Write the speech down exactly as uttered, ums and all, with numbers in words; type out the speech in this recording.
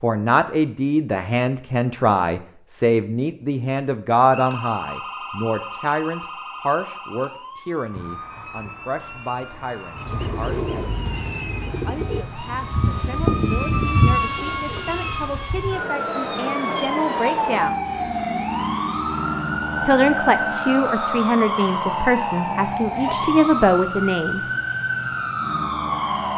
For not a deed the hand can try, save 'neath the hand of God on high, nor tyrant harsh work tyranny, unfreshed by tyrants harsh. Unsure past the general stability, nervous weakness, stomach trouble, kidney affection, and general breakdown. Children collect two or three hundred names of persons, asking each to give a bow with a name.